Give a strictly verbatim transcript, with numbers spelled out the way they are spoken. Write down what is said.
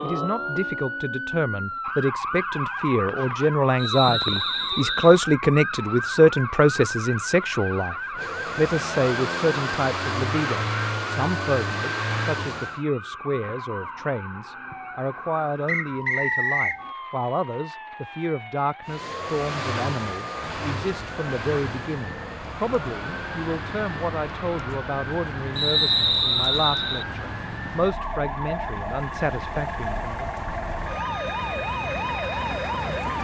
It is not difficult to determine that expectant fear or general anxiety is closely connected with certain processes in sexual life. Let us say with certain types of libido. Some phobias, such as the fear of squares or of trains, are acquired only in later life, while others, the fear of darkness, storms and animals, exist from the very beginning. Probably you will term what I told you about ordinary nervousness in my last lecture most fragmentary and unsatisfactory.